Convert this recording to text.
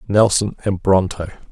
Nelson and Bronto.